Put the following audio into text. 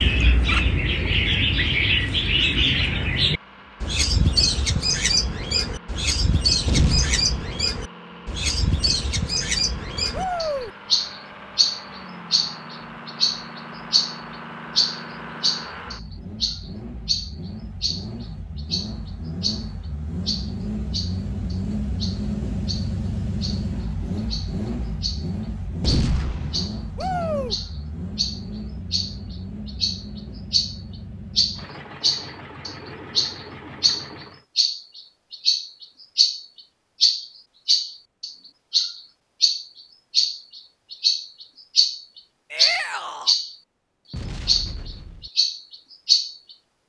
(no speech)